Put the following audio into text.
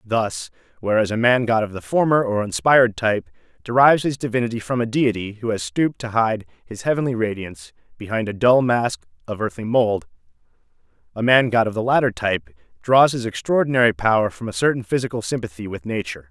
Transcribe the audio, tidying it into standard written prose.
Thus, whereas a man-god of the former or inspired type derives his divinity from a deity who has stooped to hide his heavenly radiance behind a dull mask of earthly mold, a man-god of the latter type draws his extraordinary power from a certain physical sympathy with nature.